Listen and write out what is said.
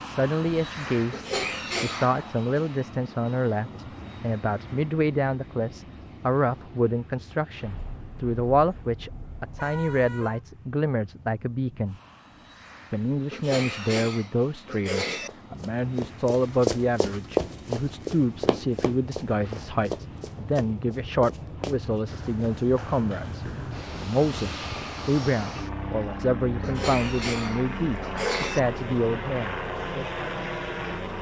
Suddenly as she gazed, she saw at some little distance on her left, and about midway down the cliffs, a rough wooden construction, through the wall of which a tiny red light glimmered like a beacon. If an Englishman is there with those traders, a man who is tall above the average, and who stoops as if he would disguise his height, then give a sharp whistle as a signal to your comrades. Molson, Abraham, or whatever you confounded him may be, he said to the old man.